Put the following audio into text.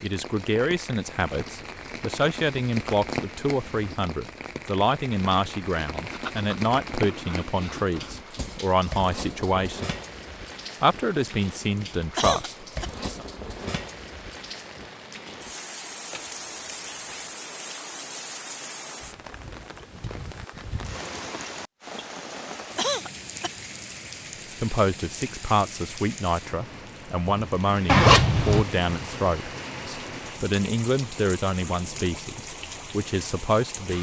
It is gregarious in its habits, associating in flocks of 200 or 300, delighting in marshy ground, and at night perching upon trees, or on high situations. After it has been singed and trussed, composed of 6 parts of sweet nitre and 1 of ammonia, poured down its throat. But in England there is only one species, which is supposed to be